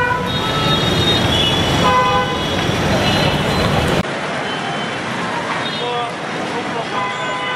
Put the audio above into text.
(no speech)